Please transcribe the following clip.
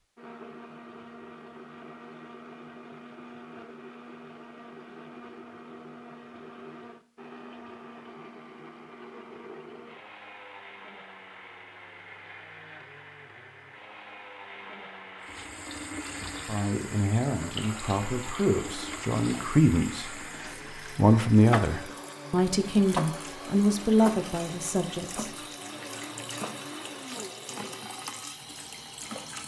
By inheriting proper proofs, drawing credence, one from the other. Mighty kingdom, and was beloved by his subjects.